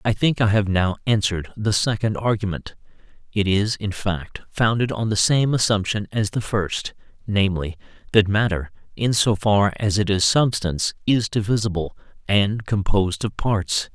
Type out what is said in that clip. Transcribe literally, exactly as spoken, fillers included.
I think I have now answered the second argument. It is, in fact, founded on the same assumption as the first, namely, that matter, insofar as it is substance, is divisible and composed of parts.